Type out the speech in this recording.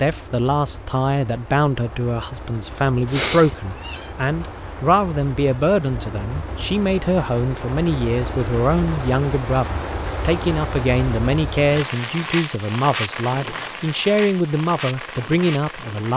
death, the last tie that bound her to her husband's family was broken, and, rather than be a burden to them, she made her home for many years with her own younger brother, taking up again the many cares and duties of a mother's life in sharing with the mother the bringing up of a